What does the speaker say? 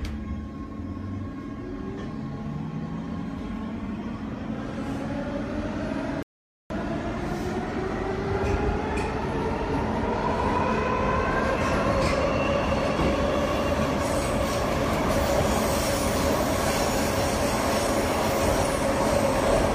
(no speech)